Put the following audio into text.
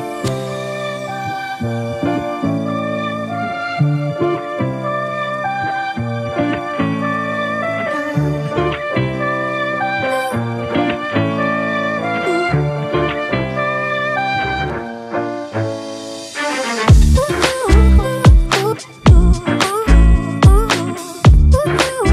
(no speech)